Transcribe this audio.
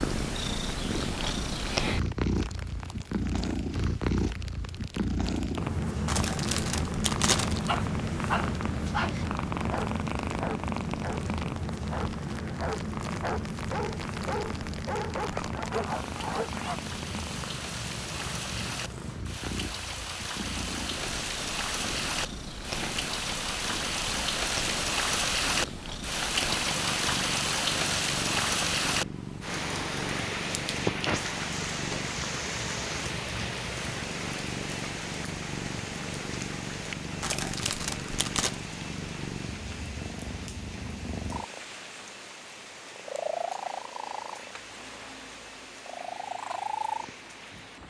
(no speech)